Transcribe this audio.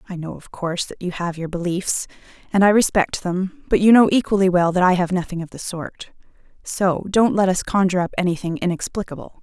I know, of course, that you have your beliefs, and I respect them, but you know equally well that I have nothing of the sort. So, don't let us conjure up anything inexplicable.